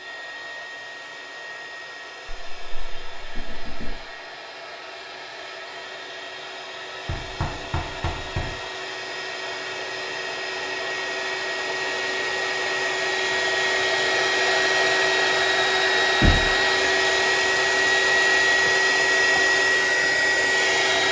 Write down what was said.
(no speech)